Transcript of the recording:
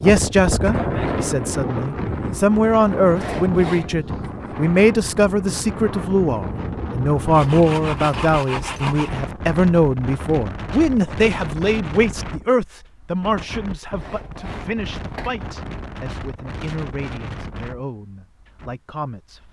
"Yes, Jaska," he said suddenly. "Somewhere on Earth, when we reach it, we may discover the secret of Luar, and know far more about Dalius than we have ever known before. When they have laid waste the Earth, the Martians have but to finish the fight, as with an inner radiance of their own, like comets